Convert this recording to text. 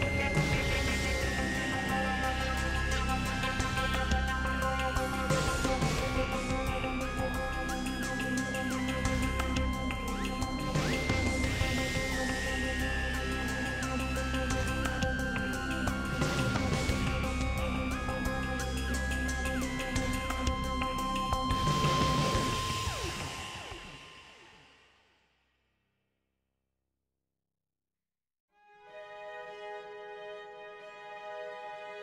(no speech)